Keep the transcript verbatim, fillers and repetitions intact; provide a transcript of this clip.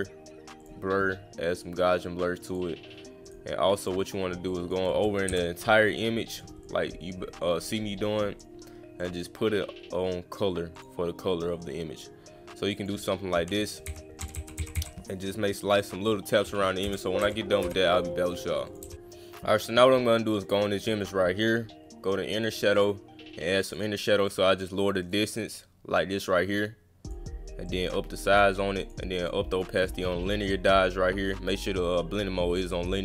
blur, add some Gaussian blur to it. And also what you want to do is go over in the entire image like you uh, see me doing, and just put it on color for the color of the image. So you can do something like this and just make like some little taps around the image. So when I get done with that, I'll be back with y'all. Alright, so now what I'm gonna do is go on this image right here, go to inner shadow and add some inner shadow. So I just lower the distance like this right here, and then up the size on it, and then up the opacity on linear dyes right here. Make sure the uh, blending mode is on linear.